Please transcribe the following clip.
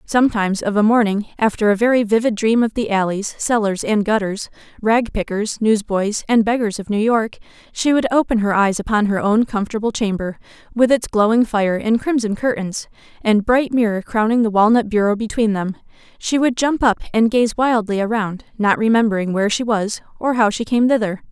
Sometimes of a morning, after a very vivid dream of the alleys, cellars and gutters, rag-pickers, newsboys, and beggars of New York, she would open her eyes upon her own comfortable chamber, with its glowing fire and crimson curtains, and bright mirror crowning the walnut bureau between them. She would jump up and gaze wildly around, not remembering where she was or how she came thither.